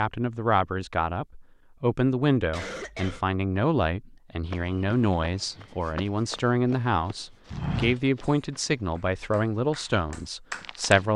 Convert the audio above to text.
captain of the robbers got up, opened the window, and finding no light, and hearing no noise, or anyone stirring in the house, gave the appointed signal by throwing little stones, several